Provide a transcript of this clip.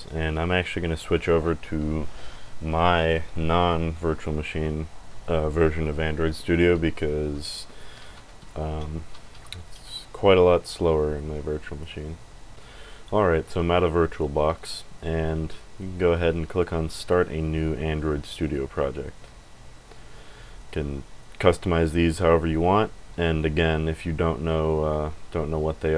and I'm actually going to switch over to my non-virtual machine version of Android Studio because it's quite a lot slower in my virtual machine. Alright, so I'm at a VirtualBox, and you can go ahead and click on Start a New Android Studio Project. You can customize these however you want, and again, if you don't know what they